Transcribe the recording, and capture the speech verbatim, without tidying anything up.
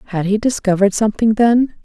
Had he discovered something then?